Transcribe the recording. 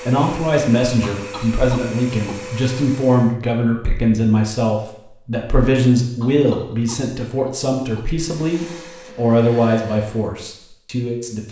An authorized messenger from President Lincoln just informed Governor Pickens and myself that provisions will be sent to Fort Sumter peaceably or otherwise by force to its defense.